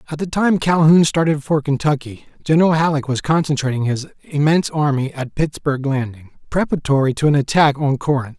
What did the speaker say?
At the time Calhoun started for Kentucky, General Halleck was concentrating his immense army at Pittsburgh Landing, preparatory to an attack on Corinth.